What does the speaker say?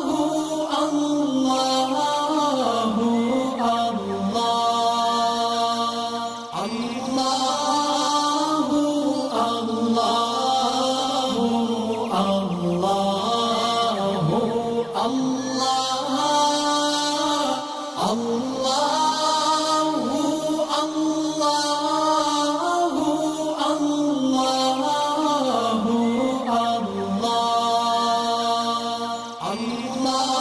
(no speech)